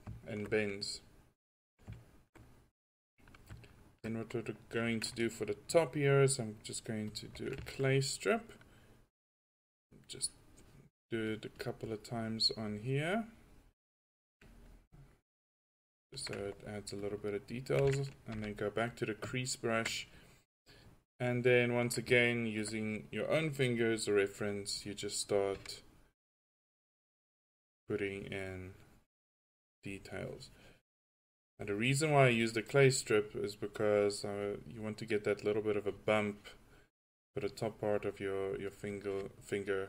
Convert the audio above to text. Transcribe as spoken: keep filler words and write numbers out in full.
and bends. Then what we're going to do for the top here is I'm just going to do a clay strip. Just do it a couple of times on here, just so it adds a little bit of details, and then go back to the crease brush. And then once again, using your own finger as a reference, you just start putting in details. And the reason why I use the clay strip is because uh, you want to get that little bit of a bump for the top part of your, your finger, finger